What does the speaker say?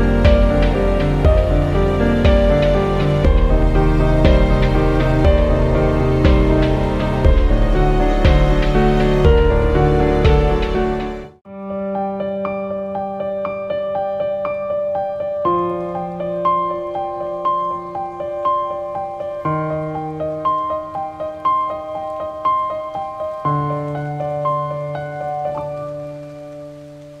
(no speech)